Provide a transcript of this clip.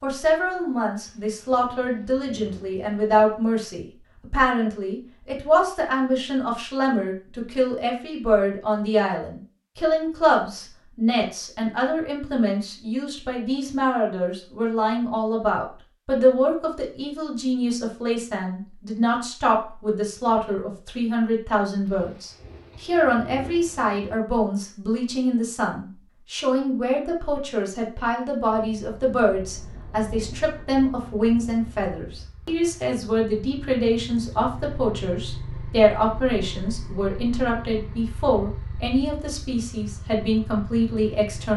For several months they slaughtered diligently and without mercy. Apparently, it was the ambition of Schlemmer to kill every bird on the island. Killing clubs, nets, and other implements used by these marauders were lying all about. But the work of the evil genius of Laysan did not stop with the slaughter of 300,000 birds. Here on every side are bones bleaching in the sun, showing where the poachers had piled the bodies of the birds as they stripped them of wings and feathers. These as were the depredations of the poachers. Their operations were interrupted before any of the species had been completely exterminated.